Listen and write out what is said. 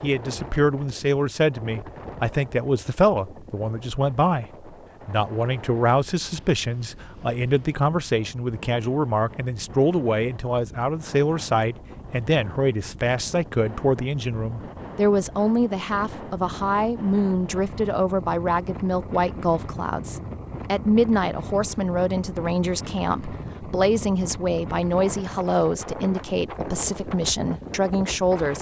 He had disappeared when the sailor said to me, "I think that was the fellow, the one that just went by." Not wanting to arouse his suspicions, I ended the conversation with a casual remark, and then strolled away until I was out of the sailor's sight, and then hurried as fast as I could toward the engine room. There was only the half of a high moon drifted over by ragged milk-white gulf clouds. At midnight, a horseman rode into the Rangers' camp, blazing his way by noisy hellos to indicate a pacific mission. Shrugging shoulders,